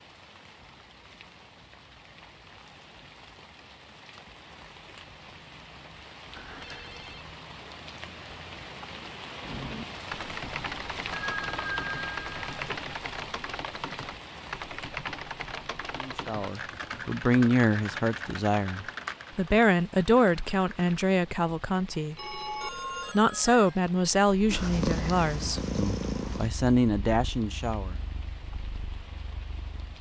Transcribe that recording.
Would bring near his heart's desire. The Baron adored Count Andrea Cavalcanti. Not so Mademoiselle Eugenie Danglars. By sending a dashing shower.